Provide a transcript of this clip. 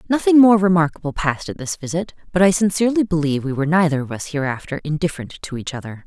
Nothing more remarkable passed at this visit, but I sincerely believe we were neither of us hereafter indifferent to each other.